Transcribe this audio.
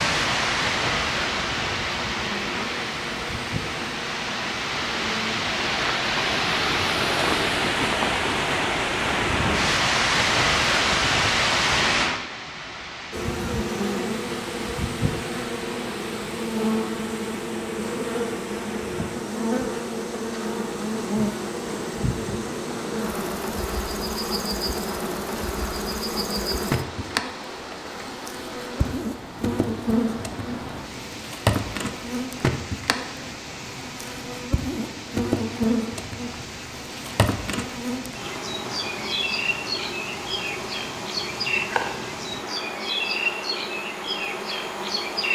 (no speech)